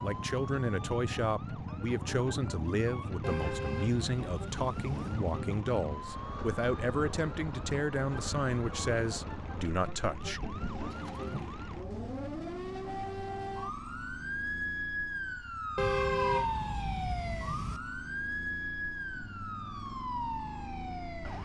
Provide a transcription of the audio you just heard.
Like children in a toy shop, we have chosen to live with the most amusing of talking and walking dolls, without ever attempting to tear down the sign which says, "Do not touch."